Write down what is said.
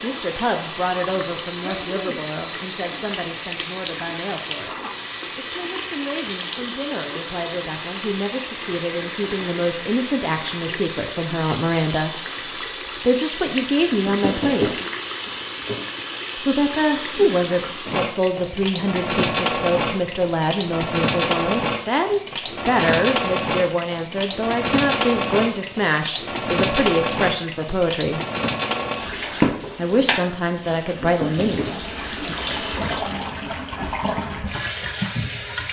Mr. Tubbs brought it over from North Riverboro and said somebody sent an order by mail for it. It came in from Reagan from dinner, replied Rebecca, who never succeeded in keeping the most innocent action a secret from her Aunt Miranda. They're just what you gave me on my plate. Rebecca, who was it that sold the 300 cakes of soap to Mr. Ladd in North Riverboro? That is better, Miss Dearborn answered, though I cannot think going to smash is a pretty expression for poetry. I wish sometimes that I could write a minute.